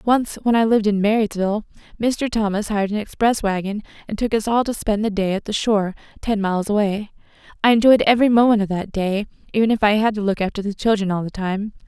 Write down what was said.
Once, when I lived in Marysville, Mr. Thomas hired an express wagon and took us all to spend the day at the shore, 10 miles away. I enjoyed every moment of that day, even if I had to look after the children all the time.